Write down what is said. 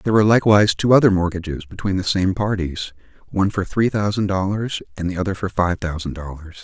There were likewise 2 other mortgages between the same parties, one for $3,000 and the other for $5,000.